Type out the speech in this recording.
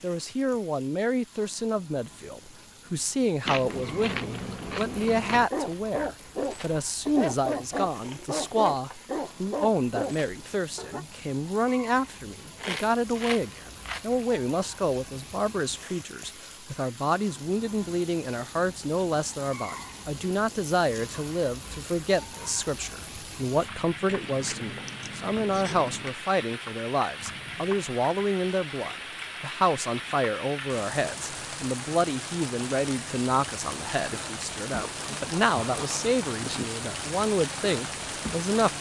There was here one Mary Thurston of Medfield, who, seeing how it was with me, lent me a hat to wear. But as soon as I was gone, the squaw, who owned that Mary Thurston, came running after me, and got it away again. No way, we must go with those barbarous creatures, with our bodies wounded and bleeding, and our hearts no less than our bodies. I do not desire to live to forget this scripture, and what comfort it was to me. Some in our house were fighting for their lives, others wallowing in their blood, the house on fire over our heads, and the bloody heathen ready to knock us on the head if we stirred out. But now that was savory to me that one would think was enough